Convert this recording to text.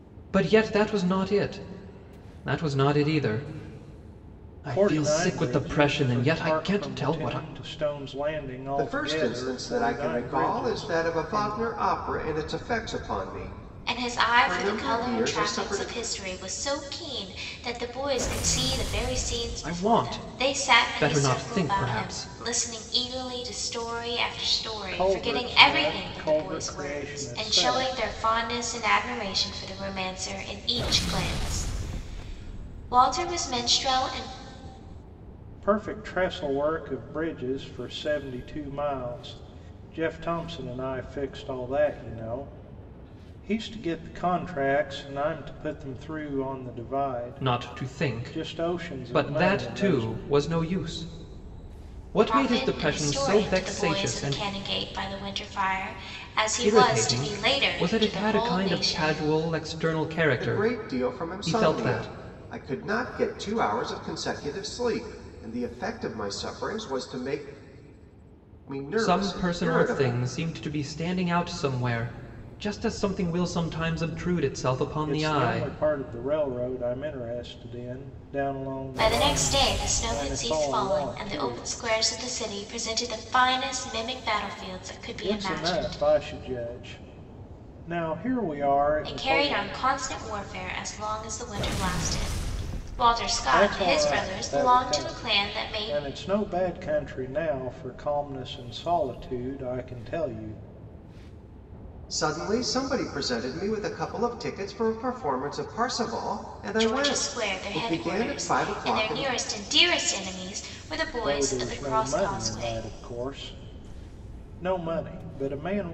But yet that was not it. That was not it either. I feel sick with depression, and yet I can't tell what I'm... The first instance that I can recall is that of a Wagner opera and its effects upon me. And his eye for the color and trappings of history was so keen that the boys could see the very scenes before them. They sat in a circle about him, listening eagerly to story after story, forgetting everything but the boys' words, and showing their fondness and admiration for the romancer in each glance. Walter was minstrel and... Perfect trestle work of bridges for 72 miles. Jeff Thompson and I fixed all that, you know. He's to get the contracts, and I'm to put them through on the divide. Not to think. Just oceans of money. But that, too, was no use. What made his depression so vexatious and irritating was that it had a kind of casual, external character. A great deal from insomnia. He felt that. I could not get 2 hours of consecutive sleep, and the effect of my sufferings was to make me nervous. Some person or thing seemed to be standing out somewhere, just as something will sometimes obtrude itself upon the eye. It's the only part of the railroad I'm interested in, down along the... By the next day, the snow had ceased falling, and the open squares of the city presented the finest mimic battlefields that could be imagined. It's enough, I should judge. Now, here we are... It carried on constant warfare as long as the winter lasted. Walter Scott and his brothers belonged to a clan that made... And it's no bad country now for calmness and solitude, I can tell you. Suddenly, somebody presented me with a couple of tickets for a performance of Parsifal, and I went. Square, their headquarters, and their nearest and dearest enemies were the boys of the Cross Causeway. Of course. No money, but a man